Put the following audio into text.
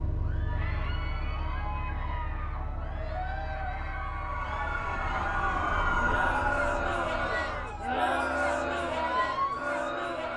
(no speech)